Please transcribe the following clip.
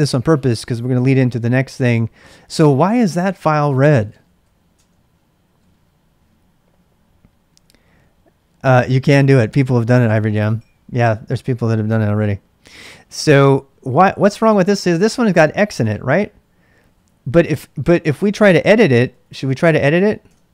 this on purpose because we're going to lead into the next thing. So why is that file red? You can do it. People have done it, Ivory Jam. Yeah, there's people that have done it already. So what's wrong with this is this one has got X in it, right? But if we try to edit it, should we try to edit it?